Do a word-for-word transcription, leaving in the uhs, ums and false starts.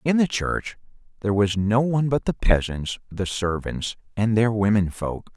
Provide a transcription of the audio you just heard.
In the church, there was no one but the peasants, the servants, and their womenfolk,